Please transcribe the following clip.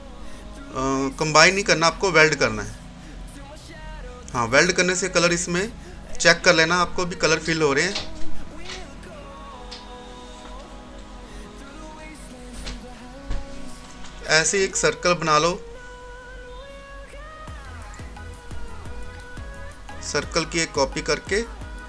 Combine नहीं करना, आपको वेल्ड करना है। हाँ, वेल्ड करने से कलर इसमें चेक कर लेना, आपको भी कलर फिल हो रहे हैं। ऐसे एक सर्कल बना लो, सर्कल की एक कॉपी करके